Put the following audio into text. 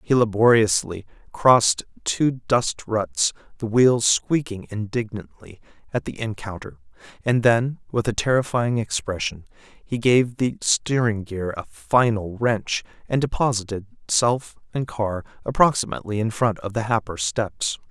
He laboriously crossed 2 dust ruts, the wheels squeaking indignantly at the encounter, and then, with a terrifying expression, he gave the steering gear a final wrench and deposited self and car approximately in front of the Happer steps.